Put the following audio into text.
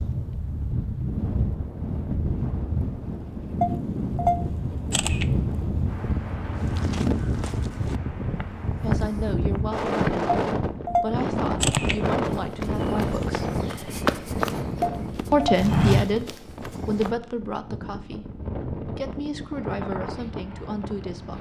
Yes, I know you're welcome, but I thought you might like to have my books. Morton, he added, when the butler brought the coffee, get me a screwdriver or something to undo this box.